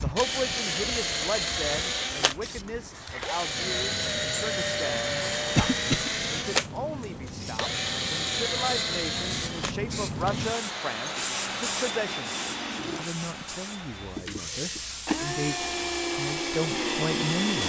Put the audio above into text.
The hopeless and hideous bloodshed and wickedness of Algiers and Turkestan must stop, and can only be stopped when civilized nations in the shape of Russia and France took possession. I will not tell you why, mother. Indeed, I don't quite know